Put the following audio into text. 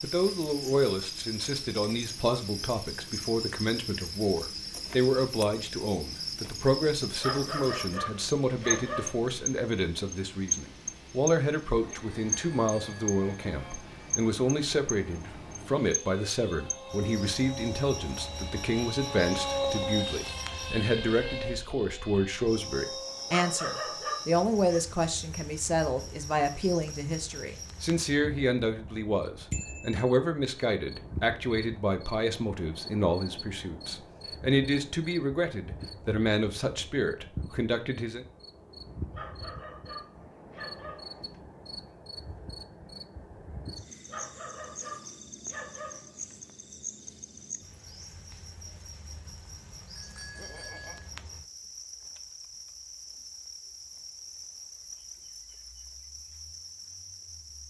The Dodo royalists insisted on these plausible topics before the commencement of war. They were obliged to own that the progress of civil commotions had somewhat abated the force and evidence of this reasoning. Waller had approached within 2 miles of the royal camp, and was only separated from it by the Severn when he received intelligence that the king was advanced to Bewdley, and had directed his course towards Shrewsbury. Answer. The only way this question can be settled is by appealing to history. Sincere he undoubtedly was, and however misguided, actuated by pious motives in all his pursuits. And it is to be regretted that a man of such spirit, who conducted his